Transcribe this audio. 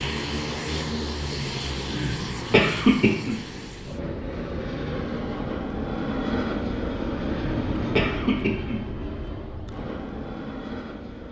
(no speech)